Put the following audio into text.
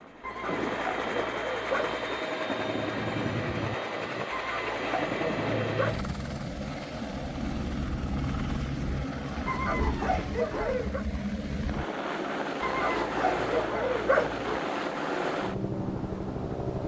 (no speech)